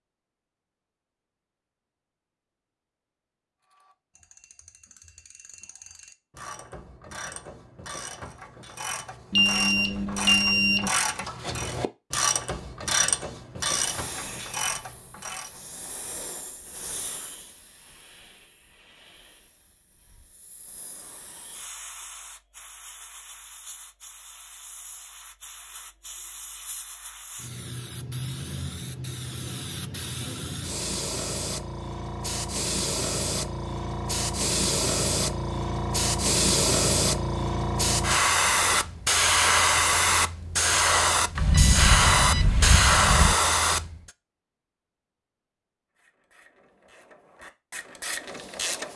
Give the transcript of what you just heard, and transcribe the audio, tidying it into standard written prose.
(no speech)